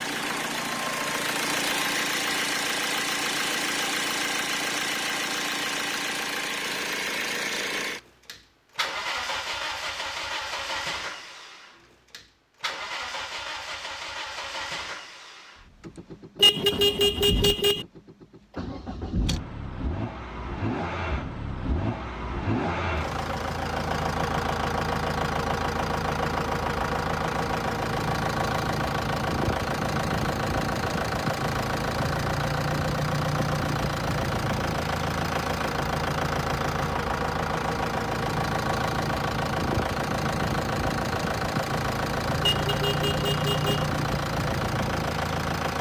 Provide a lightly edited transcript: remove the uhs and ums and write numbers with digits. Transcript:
(no speech)